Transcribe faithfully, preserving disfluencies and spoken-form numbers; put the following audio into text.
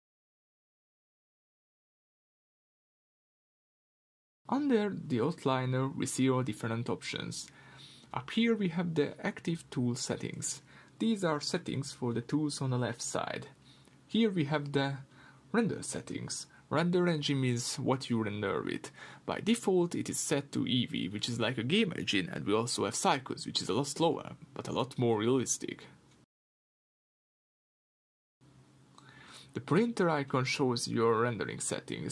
Under the outliner we see all different options. Up here we have the active tool settings. These are settings for the tools on the left side. Here we have the render settings. Render engine is what you render with. By default it is set to Eevee, which is like a game engine, and we also have Cycles, which is a lot slower, but a lot more realistic. The printer icon shows your rendering settings.